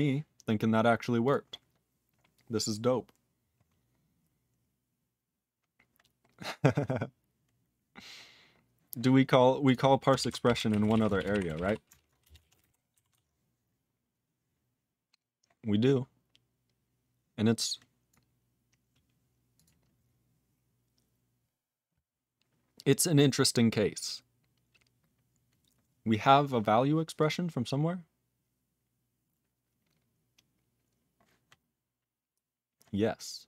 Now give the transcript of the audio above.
me thinking that actually worked. This is dope. Do we call parse expression in one other area, right? We do. And it's an interesting case. We have a value expression from somewhere. Yes.